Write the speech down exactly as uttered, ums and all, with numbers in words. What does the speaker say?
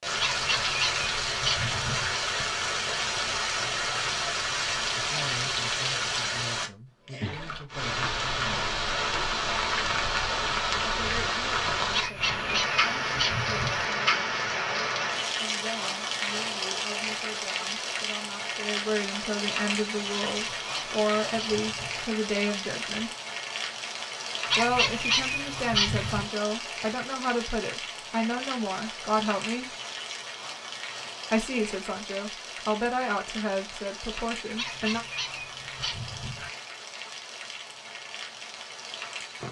Until the end of the world, or at least to the day of judgment. Well, if you can't understand me, said Sancho, I don't know how to put it. I know no more. God help me. I see, said Sancho. I'll bet I ought to have said proportion, and not...